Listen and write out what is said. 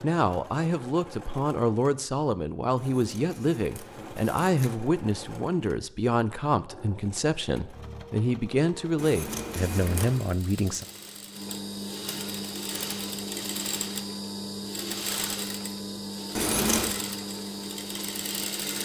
Now I have looked upon our Lord Solomon while he was yet living, and I have witnessed wonders beyond compt and conception. Then he began to relate. I have known him on reading some.